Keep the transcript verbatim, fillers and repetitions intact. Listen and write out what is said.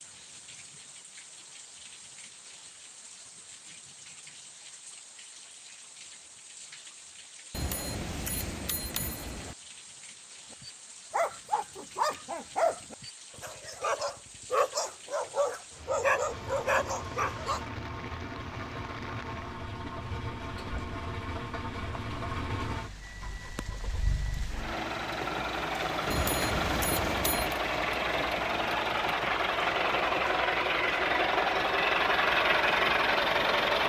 (no speech)